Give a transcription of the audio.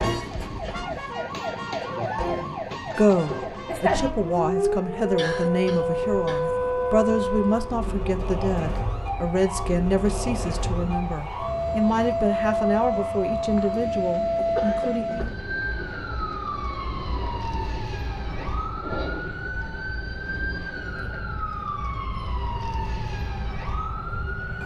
Go. The Chippewa has come hither with the name of a Huron. Brothers, we must not forget the dead. A redskin never ceases to remember. It might have been half an hour before each individual, including...